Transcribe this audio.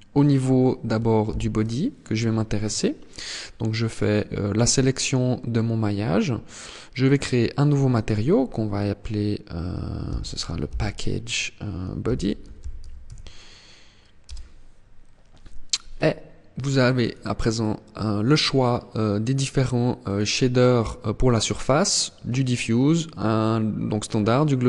au niveau d'abord du body que je vais m'intéresser. Donc je fais la sélection de mon maillage. Je vais créer un nouveau matériau qu'on va appeler, ce sera le package body. Et vous avez à présent le choix des différents shaders pour la surface, du diffuse, donc standard, du glossy.